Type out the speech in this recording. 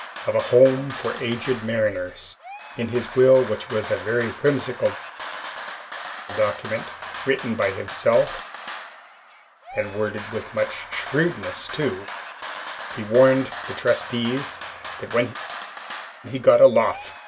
of a home for aged mariners in his will, which was a very whimsical document written by himself and worded with much shrewdness too. He warned the trustees that when he got a loft